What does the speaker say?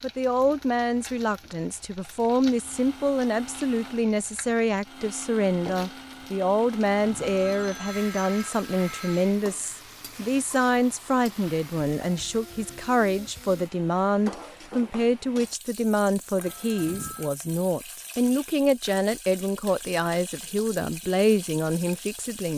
But the old man's reluctance to perform this simple and absolutely necessary act of surrender, the old man's air of having done something tremendous, these signs frightened Edwin and shook his courage, for the demand, compared to which the demand for the keys was naught. In looking at Janet, Edwin caught the eyes of Hilda blazing on him fixedly.